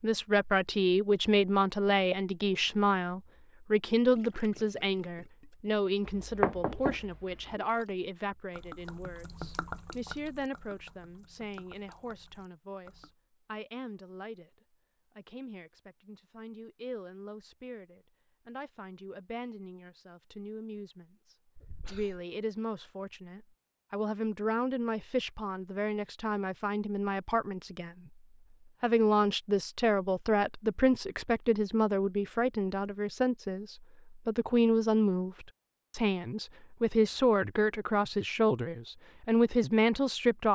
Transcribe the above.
This repartee, which made Montalais and De Guiche smile, rekindled the prince's anger, no inconsiderable portion of which had already evaporated in words. Monsieur then approached them, saying in a hoarse tone of voice, "I am delighted. I came here expecting to find you ill and low-spirited, and I find you abandoning yourself to new amusements. Really, it is most fortunate. I will have him drowned in my fish-pond the very next time I find him in my apartments again." Having launched this terrible threat, the prince expected his mother would be frightened out of her senses, but the queen was unmoved. His hands, with his sword girt across his shoulders, and with his mantle stripped